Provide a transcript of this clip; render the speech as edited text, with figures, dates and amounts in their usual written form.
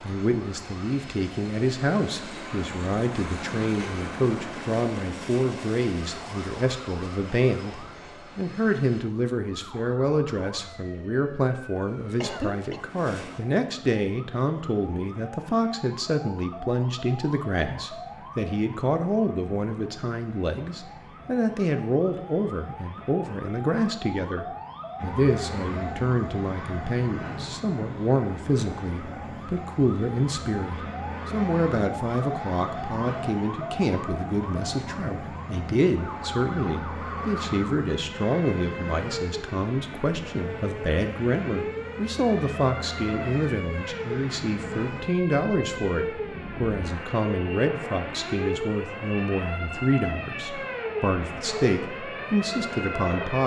I witnessed the leave-taking at his house. His ride to the train in a coach drawn by 4 grays under escort of a band, and heard him deliver his farewell address from the rear platform of his private car. The next day, Tom told me that the fox had suddenly plunged into the grass, that he had caught hold of one of its hind legs, and that they had rolled over and over in the grass together. By this I returned to my companions, somewhat warmer physically, but cooler in spirit. Somewhere about 5 o'clock, Pod came into camp with a good mess of trout. They did, certainly. They savored as strongly of mice as Tom's question of bad grammar. We sold the fox skin in the village and received $13 for it, whereas a common red fox skin is worth no more than $3. Part of the stake insisted upon Pod